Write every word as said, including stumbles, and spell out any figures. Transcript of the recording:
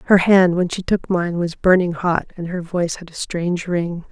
Her hand, when she took mine, was burning hot, and her voice had a strange ring.